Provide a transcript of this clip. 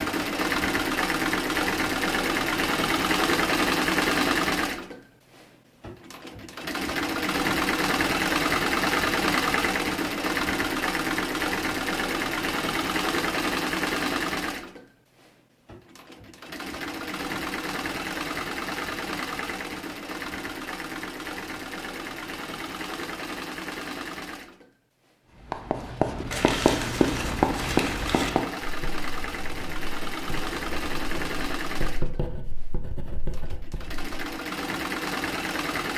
(no speech)